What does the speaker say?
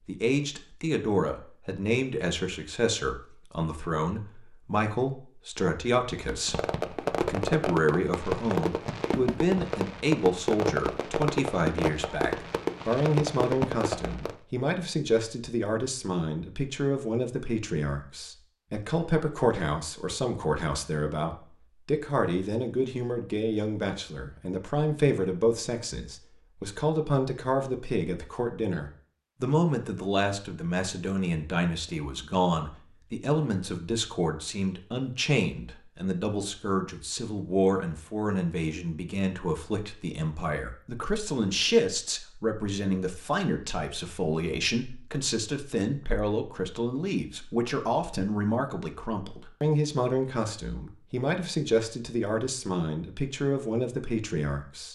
The aged Theodora had named as her successor on the throne Michael Stratioticus, a contemporary of her own who had been an able soldier 25 years back. Borrowing his modern costume, he might have suggested to the artist's mind a picture of one of the patriarchs. At Culpeper Courthouse, or some courthouse thereabout, Dick Hardy, then a good-humored gay young bachelor and the prime favorite of both sexes, was called upon to carve the pig at the court dinner. The moment that the last of the Macedonian dynasty was gone, the elements of discord seemed unchained, and the double scourge of civil war and foreign invasion began to afflict the empire. The crystalline schists, representing the finer types of foliation, consist of thin, parallel crystalline leaves, which are often remarkably crumpled. Wearing his modern costume, he might have suggested to the artist's mind a picture of one of the patriarchs.